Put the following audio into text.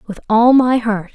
with all my heart.